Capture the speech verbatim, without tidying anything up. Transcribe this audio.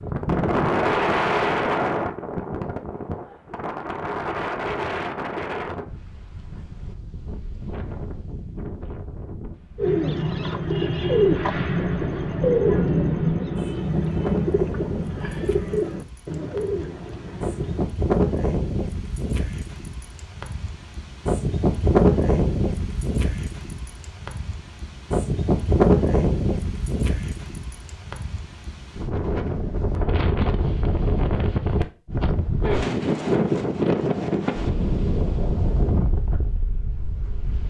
(no speech)